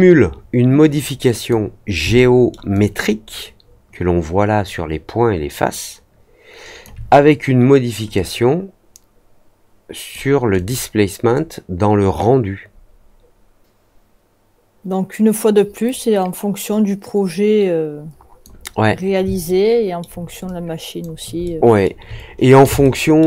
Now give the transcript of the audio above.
simule une modification géométrique que l'on voit là sur les points et les faces avec une modification sur le displacement dans le rendu. Donc une fois de plus, c'est en fonction du projet réalisé et en fonction de la machine aussi. Ouais. Et en fonction